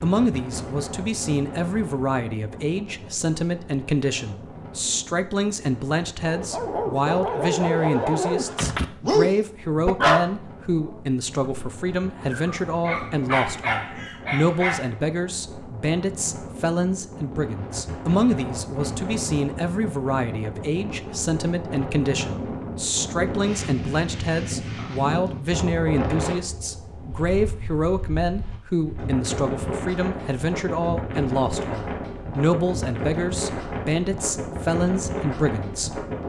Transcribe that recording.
Among these was to be seen every variety of age, sentiment, and condition. Striplings and blanched heads, wild, visionary enthusiasts, brave, heroic men who, in the struggle for freedom, had ventured all and lost all, nobles and beggars, bandits, felons, and brigands. Among these was to be seen every variety of age, sentiment, and condition. Striplings and blanched heads, wild, visionary enthusiasts, grave, heroic men who, in the struggle for freedom, had ventured all and lost all, nobles and beggars, bandits, felons, and brigands.